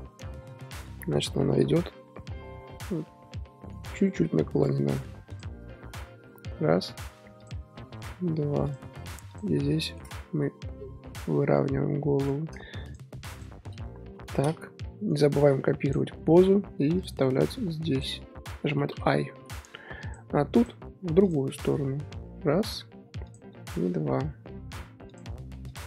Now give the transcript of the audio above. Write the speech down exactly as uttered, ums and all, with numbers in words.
Значит, она идет чуть-чуть наклонена. Раз, два. И здесь мы выравниваем голову. Так, не забываем копировать позу и вставлять здесь. Нажимать I. А тут в другую сторону. Раз и два.